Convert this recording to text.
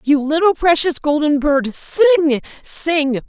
You little precious golden bird, sing, sing,